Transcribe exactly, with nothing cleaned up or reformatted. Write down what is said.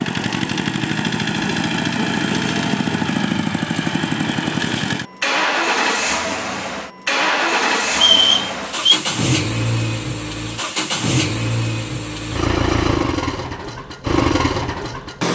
(no speech)